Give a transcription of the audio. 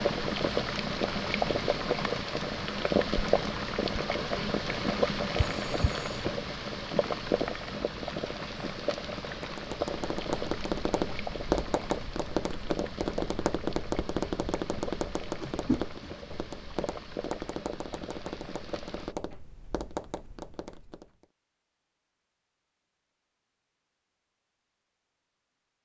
(no speech)